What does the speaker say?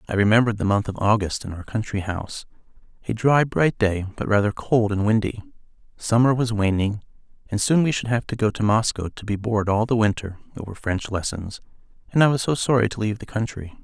I remembered the month of August in our country house. A dry, bright day, but rather cold and windy. Summer was waning, and soon we should have to go to Moscow to be bored all the winter over French lessons, and I was so sorry to leave the country.